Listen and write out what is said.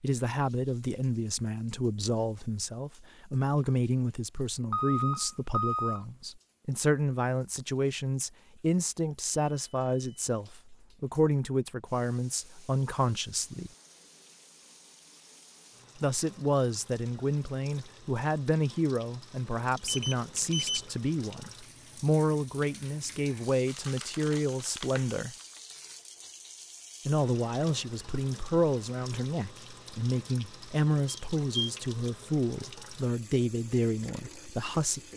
It is the habit of the envious man to absolve himself, amalgamating with his personal grievance the public wrongs. In certain violent situations, instinct satisfies itself, according to its requirements, unconsciously. Thus it was that in Gwynplaine, who had been a hero, and perhaps had not ceased to be one, moral greatness gave way to material splendor. And all the while she was putting pearls round her neck, and making amorous poses to her fool, Lord David Barrymore, the hussy